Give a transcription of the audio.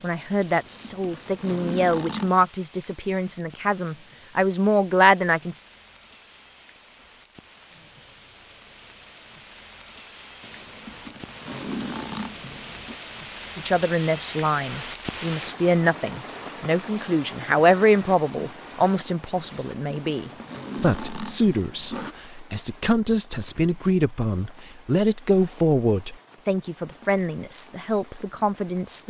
When I heard that soul-sickening yell which marked his disappearance in the chasm, I was more glad than I can... each other in their slime. We must fear nothing. No conclusion, however improbable, almost impossible it may be. But, suitors, as the contest has been agreed upon, let it go forward. Thank you for the friendliness, the help, the confidence,